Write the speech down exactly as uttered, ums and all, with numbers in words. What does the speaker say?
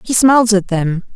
He smiles at them.